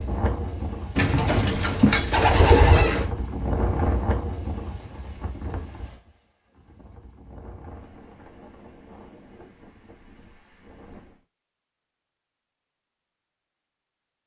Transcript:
(no speech)